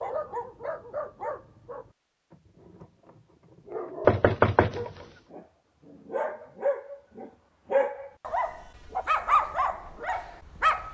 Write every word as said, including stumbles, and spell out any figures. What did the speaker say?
(no speech)